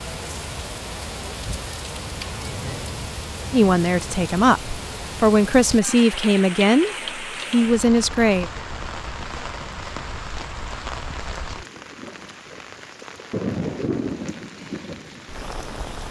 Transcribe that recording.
Anyone there to take him up. For when Christmas Eve came again, he was in his grave.